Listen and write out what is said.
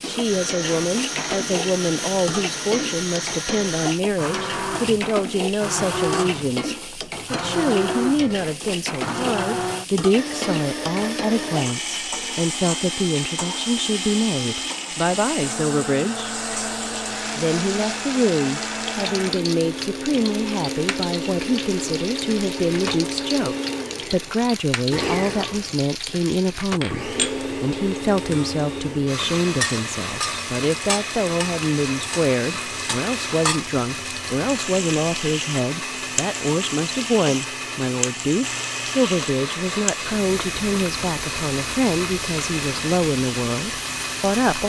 She is a woman, as a woman all whose fortune must depend on marriage, could indulge in no such illusions. But surely he need not have been so hard. The Duke saw it all at a glance, and felt that the introduction should be made. Bye-bye, Silverbridge. Then he left the room, having been made supremely happy by what he considered to have been the Duke's joke. But gradually all that was meant came in upon him, and he felt himself to be ashamed of himself. But if that fellow hadn't been squared, or else wasn't drunk, or else wasn't off his head, that horse must have won, my Lord Duke. Silverbridge was not prone to turn his back upon a friend because he was low in the world, caught up